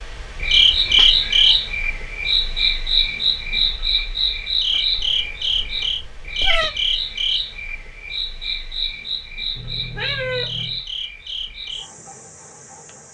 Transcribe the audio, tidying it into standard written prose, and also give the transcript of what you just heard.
(no speech)